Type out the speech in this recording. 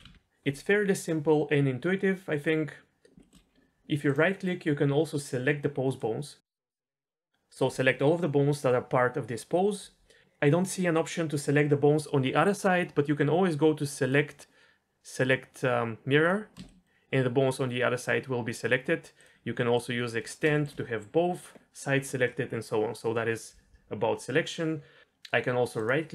It's fairly simple and intuitive, I think. If you right-click, you can also select the pose bones. So select all of the bones that are part of this pose. I don't see an option to select the bones on the other side, but you can always go to select mirror, and the bones on the other side will be selected. You can also use extend to have both sides selected and so on. So that is about selection. I can also right-click